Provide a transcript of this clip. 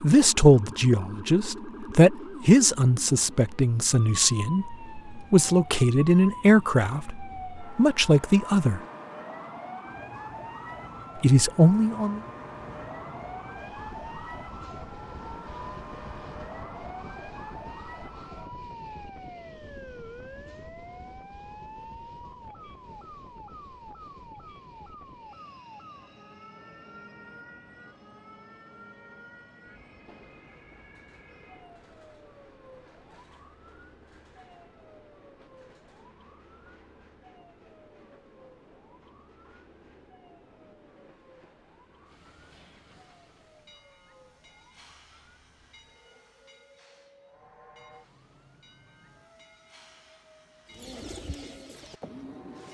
This told the geologist that his unsuspecting Sanusian was located in an aircraft, much like the other. It is only on...